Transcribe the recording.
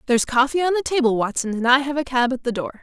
There's coffee on the table, Watson, and I have a cab at the door.